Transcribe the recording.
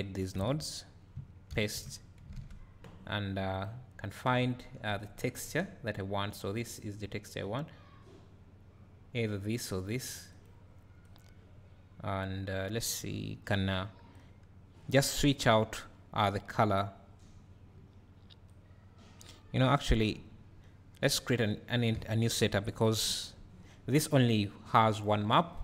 these nodes, paste, and can find the texture that I want. So this is the texture I want, either this or this. And let's see, can just switch out the color. You know, actually, let's create a new setup, because this only has one map.